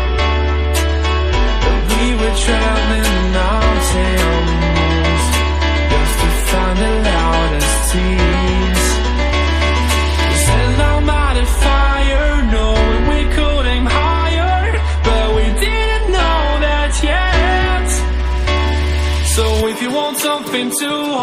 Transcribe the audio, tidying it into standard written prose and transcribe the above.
We were traveling the mountains just to find the loudest tears. We set our mind on fire, knowing we could aim higher, but we didn't know that yet. So if you want something to